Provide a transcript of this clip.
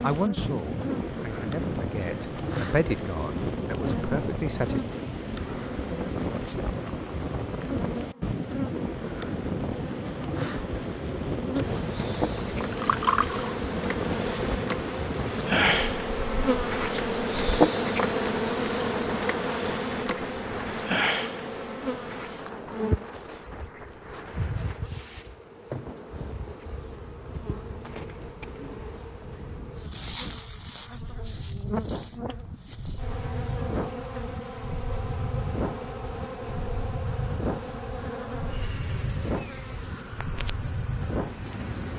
I once saw, and I never forget, a bedded garden that was perfectly satisfied.